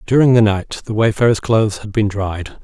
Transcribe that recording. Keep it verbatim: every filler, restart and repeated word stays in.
During the night, the wayfarer's clothes had been dried,